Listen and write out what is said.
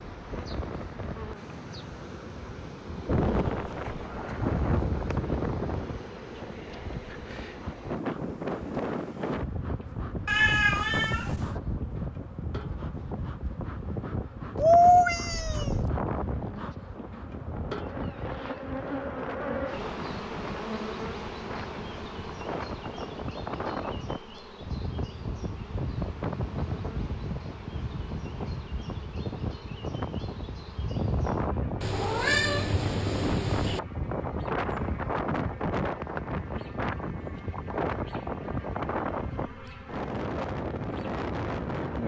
(no speech)